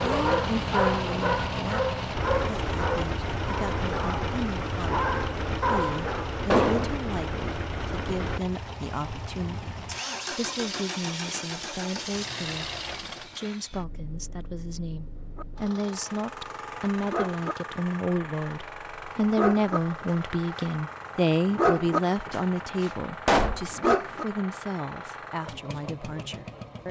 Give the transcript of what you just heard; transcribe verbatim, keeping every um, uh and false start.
Well, I'm currently at work and I got myself a new car. He is little likely to give them the opportunity. This will give me, he said, that I'm very clear. James Parkins, that was his name. And there's not another like it in the whole world. And there never won't be again. They will be left on the table to speak for themselves after my departure.